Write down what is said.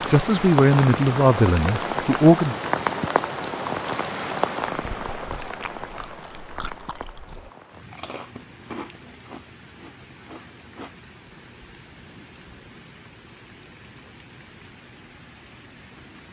Just as we were in the middle of our villainy, the organ...